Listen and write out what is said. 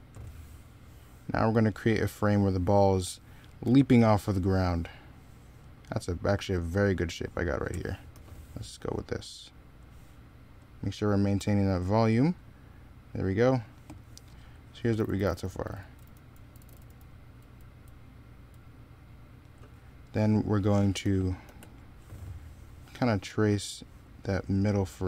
Now we're going to create a frame where the ball is leaping off of the ground. That's actually a very good shape I got right here. Let's go with this. Make sure we're maintaining that volume. There we go. So here's what we got so far. Then we're going to kind of trace that middle frame.